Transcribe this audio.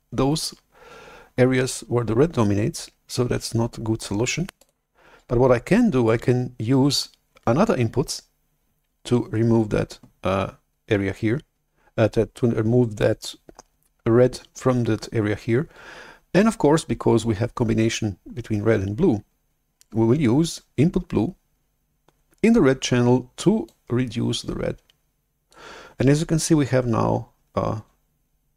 those areas where the red dominates, so that's not a good solution. But what I can do, I can use another input to remove that area here, to remove that red from that area here. And of course, because we have combination between red and blue, we will use input blue in the red channel to reduce the red. And as you can see, we have now